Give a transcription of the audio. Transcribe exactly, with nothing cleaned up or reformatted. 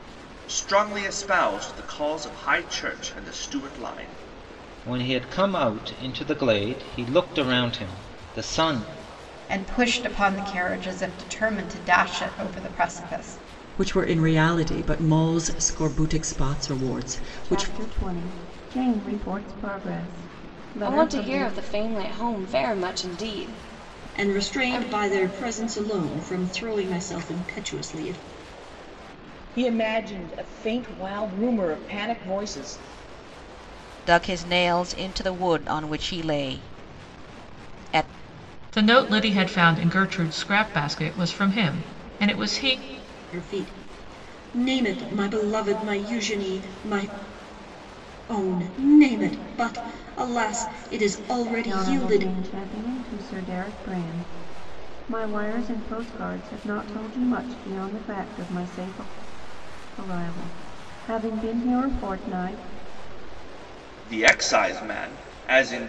strongly espoused the cause of High Church and the Stuart line. When he had come out into the glade, he looked around him. The sun, and pushed upon the carriage as if determined to dash it over the precipice, which were in reality but Moll's scorbutic spots or warts, which... Chapter twenty. Jane reports progress. Letter I want to hear of the family at home very much indeed. And restrained by their presence alone from throwing myself impetuously at... He imagined a faint wild rumor of panic voices. Dug his nails into the wood on which he lay. At the note Liddy had found in Gertrude's scrap basket was from him, and it was he... Her feet. Name it, my beloved, my Eugenie, my own. Name it, but, alas, it is already yielded. To Sir Derek Brand. My wires and postcards have not told you much beyond the fact of my safe arrival. Having been here a fortnight... The excise man, as in